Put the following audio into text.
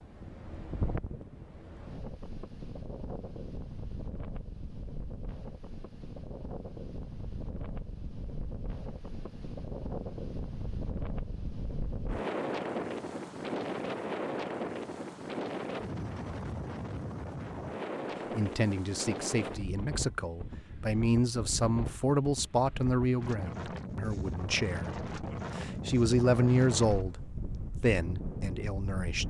Intending to seek safety in Mexico by means of some fordable spot on the Rio Grande, her wooden chair. She was 11 years old, thin and ill-nourished.